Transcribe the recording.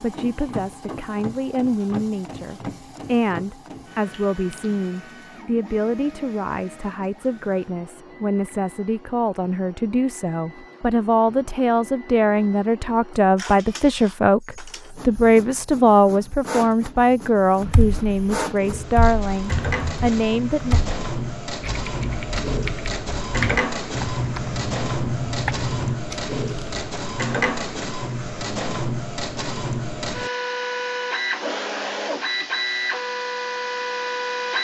but she possessed a kindly and winning nature, and, as will be seen, the ability to rise to heights of greatness when necessity called on her to do so. But of all the tales of daring that are talked of by the fisher folk, the bravest of all was performed by a girl whose name was Grace Darling, a name that